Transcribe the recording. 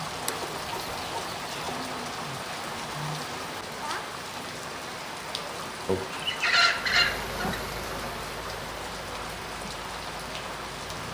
(no speech)